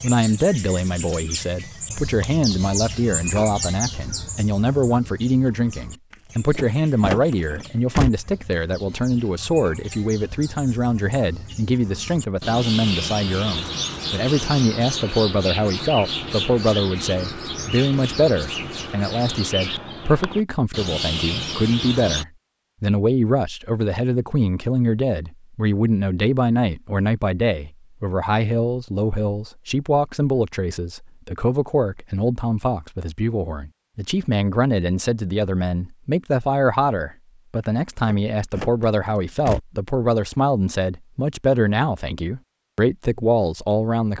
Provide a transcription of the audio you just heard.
"When I am dead, Billy, my boy," he said, "put your hand in my left ear and draw out the napkin, and you'll never want for eating or drinking. And put your hand in my right ear, and you'll find a stick there that will turn into a sword if you wave it 3 times round your head, and give you the strength of 1,000 men beside your own." But every time he asked the poor brother how he felt, the poor brother would say, "Very much better." And at last he said, "Perfectly comfortable, thank you. Couldn't be better." Then away he rushed, over the head of the queen, killing her dead, where you wouldn't know day by night, or night by day, over high hills, low hills, sheep walks and bullock traces, the Cove o' Cork, and old Tom Fox with his bugle horn. The chief man grunted and said to the other men, "Make the fire hotter." But the next time he asked the poor brother how he felt, the poor brother smiled and said, "Much better now, thank you." Great thick walls all round the